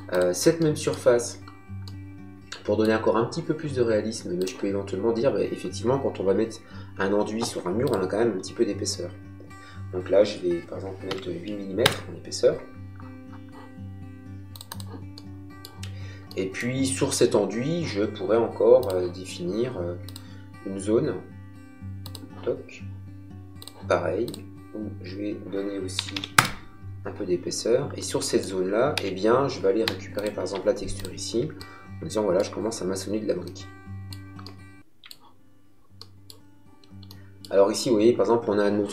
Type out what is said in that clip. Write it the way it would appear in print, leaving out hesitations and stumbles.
cette même surface, pour donner encore un petit peu plus de réalisme, mais je peux éventuellement dire, effectivement, quand on va mettre un enduit sur un mur, on a quand même un petit peu d'épaisseur. Donc là, je vais par exemple mettre 8 mm en épaisseur. Et puis sur cet enduit, je pourrais encore définir une zone. Toc. Pareil, où je vais donner aussi un peu d'épaisseur. Et sur cette zone-là, eh bien, je vais aller récupérer par exemple la texture ici, en disant voilà, je commence à maçonner de la brique. Alors ici, vous voyez, par exemple, on a